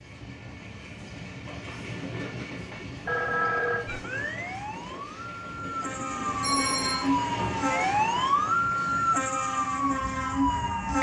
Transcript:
(no speech)